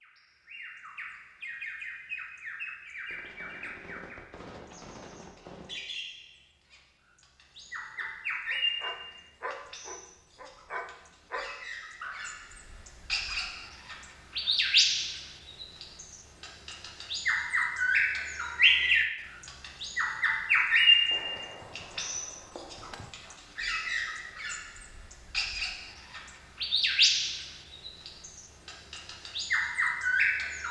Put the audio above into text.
(no speech)